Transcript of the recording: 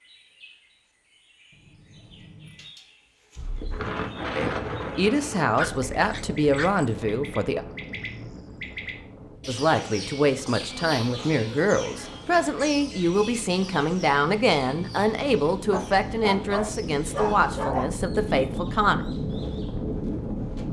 Edith's house was apt to be a rendezvous for the was likely to waste much time with mere girls. Presently, you will be seen coming down again, unable to effect an entrance against the watchfulness of the faithful Connor.